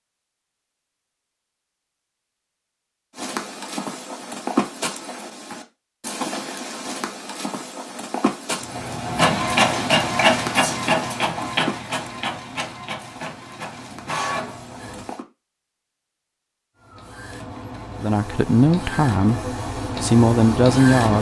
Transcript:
Then I could at no time see more than a dozen yards